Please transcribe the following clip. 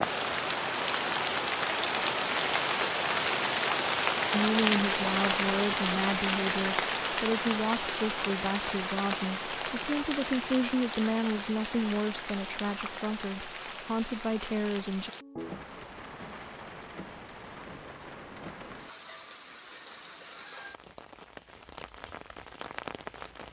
Ignoring his loud words and mad behavior, but as he walked briskly back to his lodgings, he came to the conclusion that the man was nothing worse than a tragic drunkard, haunted by terrors and